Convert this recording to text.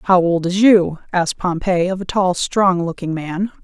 "How old is you?" asked Pompey of a tall, strong-looking man.